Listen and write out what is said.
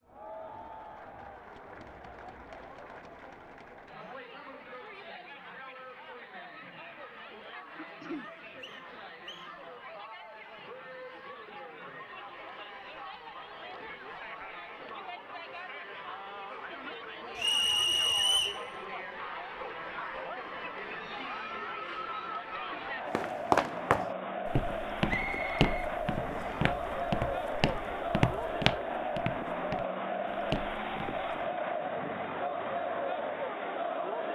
(no speech)